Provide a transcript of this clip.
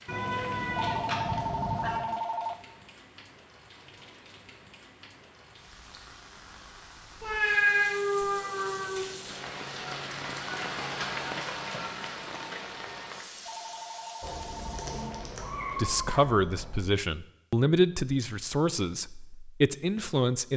Discover this position. Limited to these resources, its influence